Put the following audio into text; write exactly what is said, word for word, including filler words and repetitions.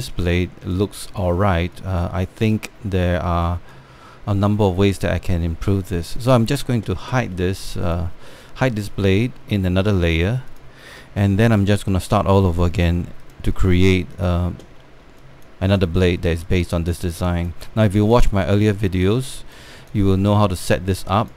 This blade looks alright. Uh, I think there are a number of ways that I can improve this. So I'm just going to hide this, uh, hide this blade in another layer, and then I'm just going to start all over again to create uh, another blade that is based on this design. Now if you watch my earlier videos, you will know how to set this up.